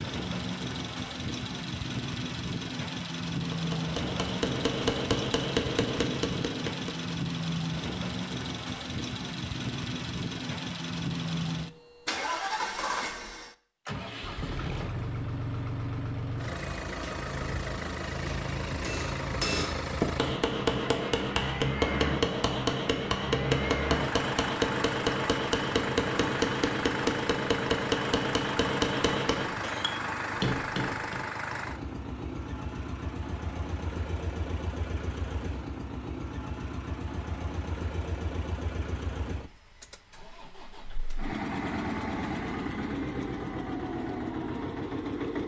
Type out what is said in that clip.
(no speech)